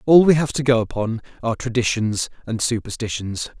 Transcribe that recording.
All we have to go upon are traditions and superstitions.